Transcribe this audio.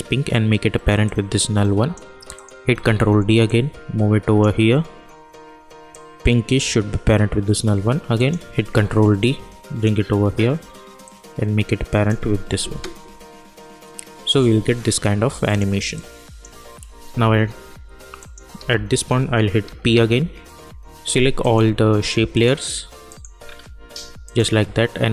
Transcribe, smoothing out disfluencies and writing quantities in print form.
pink and make it a parent with this null one. Hit Ctrl D again, move it over here. Pinkish should be parent with this null one. Again hit Ctrl D, bring it over here and make it a parent with this one. So we'll get this kind of animation. Now at this point I'll hit P again, select all the shape layers just like that, and